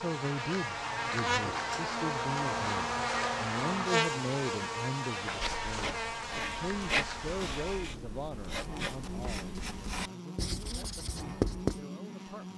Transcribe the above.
So they did with their twisted bunny head, and when they had made an end of the display, the king bestowed robes of honor upon all.